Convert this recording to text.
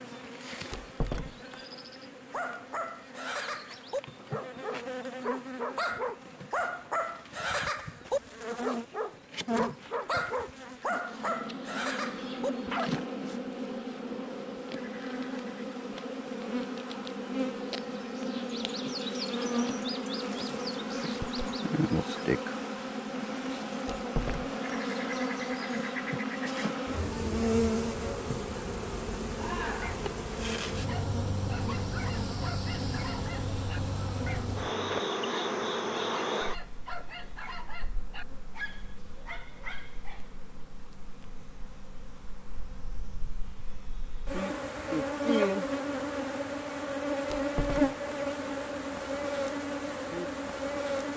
Stick.